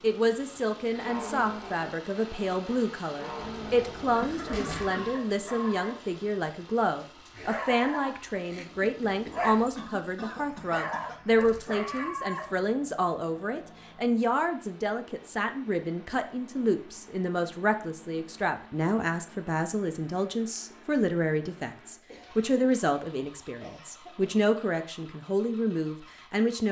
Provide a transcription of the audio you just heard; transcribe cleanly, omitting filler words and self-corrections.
It was a silken and soft fabric of a pale blue color. It clung to the slender, lissom young figure like a glove. A fan-like train of great length almost covered the hearthrug. There were plaitings and frillings all over it, and yards of delicate satin ribbon cut into loops in the most recklessly extravagant. Now ask for Basil is indulgence for literary defects, which are the result of inexperience, which no correction can wholly remove, and which no